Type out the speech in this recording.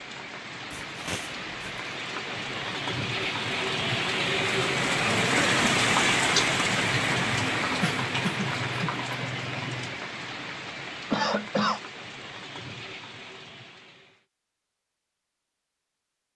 (no speech)